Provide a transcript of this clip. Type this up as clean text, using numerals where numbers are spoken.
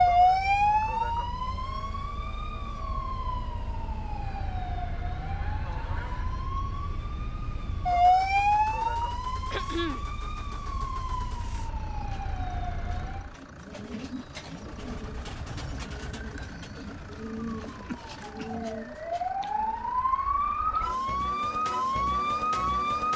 (no speech)